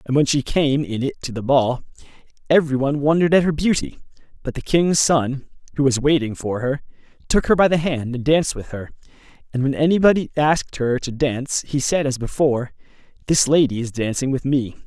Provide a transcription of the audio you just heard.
And when she came in it to the ball, everyone wondered at her beauty. But the king's son, who was waiting for her, took her by the hand and danced with her. And when anybody asked her to dance, he said as before, "This lady is dancing with me."